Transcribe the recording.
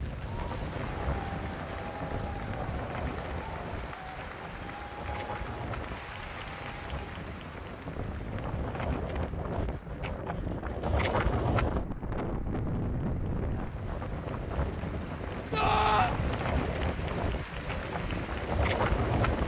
(no speech)